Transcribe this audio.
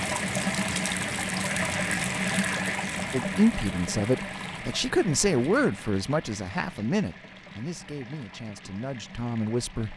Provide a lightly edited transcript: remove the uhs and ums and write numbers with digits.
The impudence of it, that she couldn't say a word for as much as a half a minute, and this gave me a chance to nudge Tom and whisper,